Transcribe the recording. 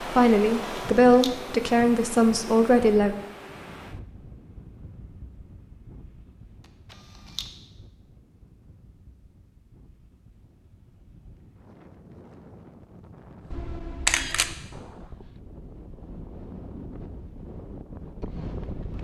Finally, the bill declaring the sums already levied.